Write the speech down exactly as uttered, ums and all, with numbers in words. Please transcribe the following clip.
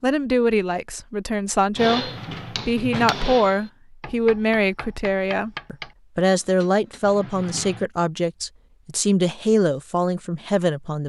Let him do what he likes, returned Sancho. Be he not poor, he would marry Quiteria. But as their light fell upon the sacred objects, it seemed a halo falling from heaven upon the